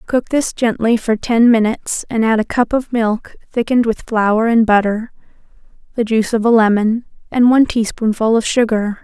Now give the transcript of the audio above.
Cook this gently for 10 minutes and add a cup of milk thickened with flour and butter, the juice of a lemon, and 1 teaspoonful of sugar.